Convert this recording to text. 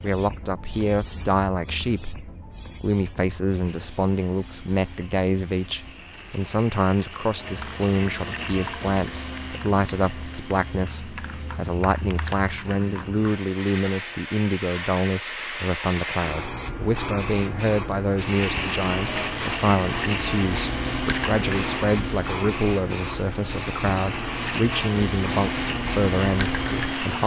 We are locked up here to die like sheep. Gloomy faces and desponding looks met the gaze of each, and sometimes across this gloom shot a fierce glance that lighted up its blackness, as a lightning flash renders luridly luminous the indigo dullness of a thundercloud. A whisper being heard by those nearest the giant, a silence ensues, which gradually spreads like a ripple over the surface of the crowd, reaching even the bunks at the further end, and